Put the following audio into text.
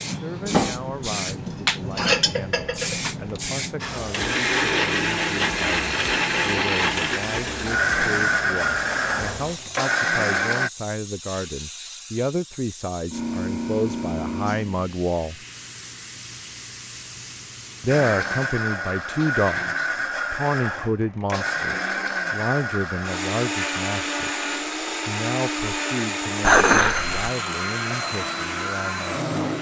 Servants now arrived with the lighted candles, and the Pasha Khan moved the party to his house, where there was a wide, rich paved walk. The house occupies one side of the garden. The other 3 sides are enclosed by a high mud wall. They are accompanied by 2 dogs, tawny-coated monsters, larger than the largest mastiff, who now proceed to make things lively and interesting around themselves